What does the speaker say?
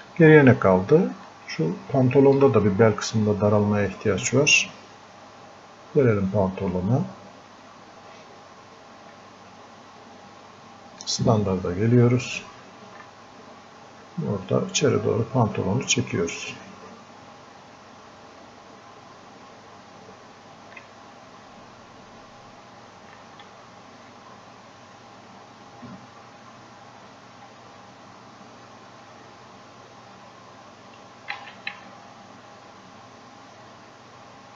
Geriye ne kaldı? Şu pantolonda da bir bel kısmında daralmaya ihtiyaç var. Verelim pantolona. Standarda geliyoruz. Orada içeri doğru pantolonu çekiyoruz.